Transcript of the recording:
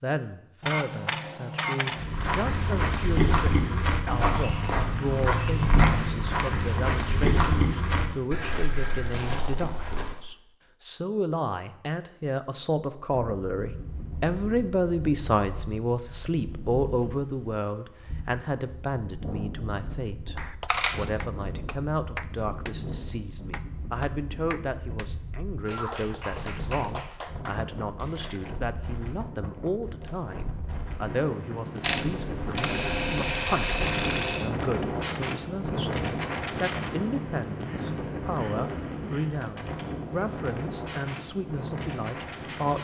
Then, further, said she, was the fugitive what draw inferences from the demonstrations to which they give the name deductions. So will I add here a sort of corollary. Everybody besides me was asleep all over the world, and had abandoned me to my fate. Whatever might come out of the darkness to seize me. I had been told that he was angry with those that did wrong. I had not understood that he loved them all the time. Although he was displeased with them, he must punish them when good seems necessary. That independence, power, renown, reverence, and sweetness of delight are